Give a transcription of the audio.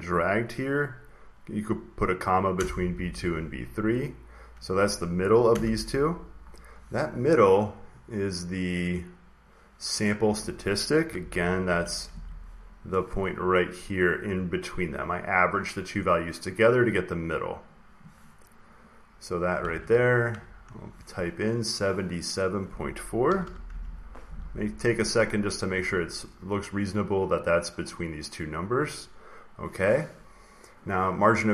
dragged here. You could put a comma between B2 and B3. So that's the middle of these two. That middle is the sample statistic. Again, that's the point right here in between them. I averaged the two values together to get the middle. So that right there, I'll type in 77.4. May take a second just to make sure it looks reasonable that that's between these two numbers. Okay. Now margin of